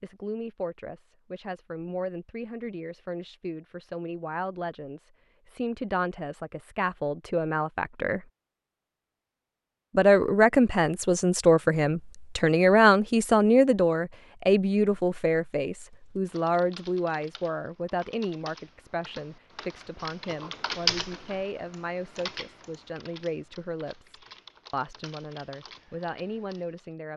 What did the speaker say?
This gloomy fortress, which has for more than 300 years furnished food for so many wild legends, seemed to Dantes like a scaffold to a malefactor. But a recompense was in store for him. Turning around, he saw near the door a beautiful fair face, whose large blue eyes were, without any marked expression, fixed upon him, while the bouquet of myosotis was gently raised to her lips, lost in one another, without anyone noticing their